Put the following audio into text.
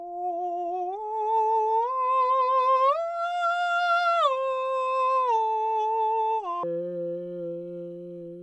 (no speech)